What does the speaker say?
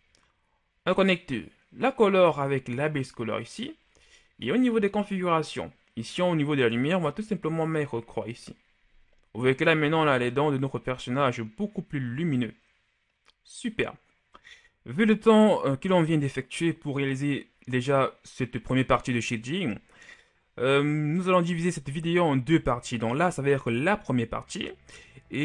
Un connecteur, la couleur avec la base color ici. Et au niveau des configurations, ici au niveau de la lumière, on va tout simplement mettre croix ici. Vous voyez que là maintenant on a les dents de notre personnage beaucoup plus lumineux. Super. Vu le temps que l'on vient d'effectuer pour réaliser déjà cette première partie de shading, nous allons diviser cette vidéo en deux parties. Donc là, ça va être la première partie.